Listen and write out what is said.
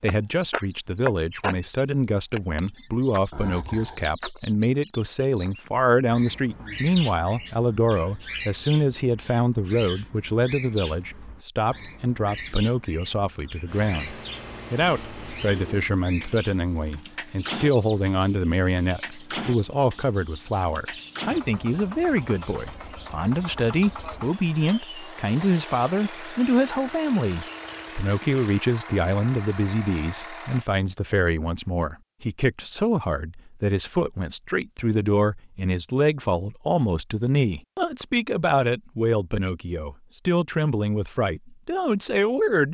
They had just reached the village when a sudden gust of wind blew off Pinocchio's cap and made it go sailing far down the street. Meanwhile, Alidoro, as soon as he had found the road which led to the village, stopped and dropped Pinocchio softly to the ground. "Get out!" cried the fisherman threateningly, and still holding on to the marionette, who was all covered with flour. "I think he is a very good boy, fond of study, obedient, kind to his father and to his whole family." Pinocchio reaches the island of the busy bees and finds the fairy once more. He kicked so hard that his foot went straight through the door and his leg followed almost to the knee. "Don't speak about it," wailed Pinocchio, still trembling with fright. "Don't say a word.